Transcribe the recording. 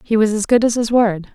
He was as good as his word.